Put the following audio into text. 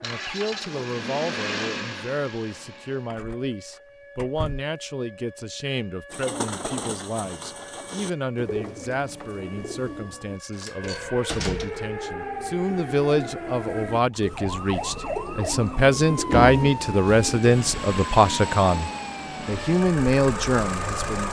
An appeal to the revolver will invariably secure my release, but one naturally gets ashamed of threatening people's lives, even under the exasperating circumstances of a forcible detention. Soon the village of Ovajik is reached, and some peasants guide me to the residence of the Pasha Khan. The human male germ has been